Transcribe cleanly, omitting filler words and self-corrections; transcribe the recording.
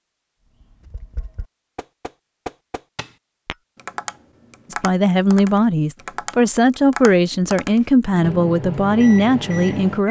by the heavenly bodies, for such operations are incompatible with a body naturally incorruptible.